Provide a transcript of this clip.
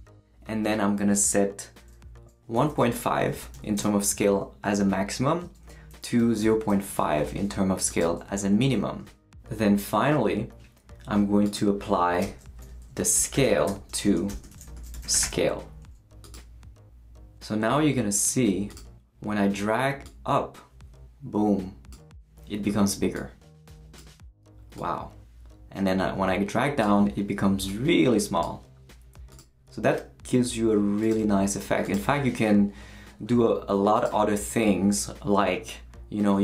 And then I'm gonna set 1.5 in terms of scale as a maximum to 0.5 in terms of scale as a minimum. Then finally, I'm going to apply the scale to scale. So now you're gonna see when I drag up, boom, it becomes bigger. Wow. And then when I drag down, it becomes really small. So that gives you a really nice effect. In fact, you can do a lot of other things like, you know,